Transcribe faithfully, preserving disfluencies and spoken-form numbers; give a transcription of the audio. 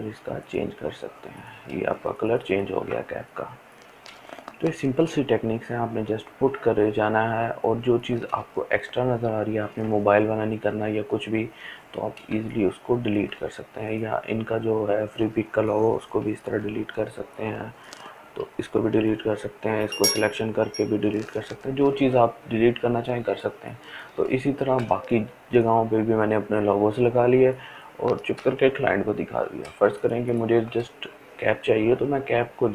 इसका चेंज कर सकते हैं। ये आपका कलर चेंज हो गया कैप का। तो ये सिंपल सी टेक्निक्स हैं, आपने जस्ट पुट कर जाना है और जो चीज़ आपको एक्स्ट्रा नज़र आ रही है, आपने मोबाइल बना नहीं करना या कुछ भी, तो आप इजीली उसको डिलीट कर सकते हैं। या इनका जो है फ्री पिक का लोगो उसको भी इस तरह डिलीट कर सकते हैं, तो इसको भी डिलीट कर सकते हैं, इसको सिलेक्शन करके भी डिलीट कर सकते हैं। जो चीज़ आप डिलीट करना चाहें कर सकते हैं। तो इसी तरह बाकी जगहों पे भी मैंने अपने लोगोस लगा लिए और चुप करके क्लाइंट को दिखा दिया। फ़र्ज़ करें कि मुझे जस्ट कैप चाहिए, तो मैं कैप को